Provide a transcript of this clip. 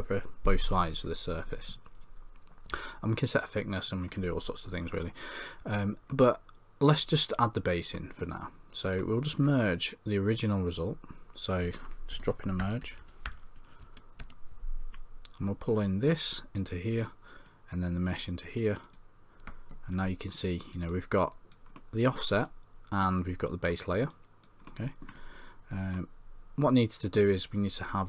over both sides of the surface. And we can set a thickness and we can do all sorts of things really. But let's just add the base in for now. So we'll just merge the original result. So just drop in a merge. And we'll pull in this into here and then the mesh into here. And now you can see, you know, we've got the offset and we've got the base layer. Okay. What needs to do is we need to have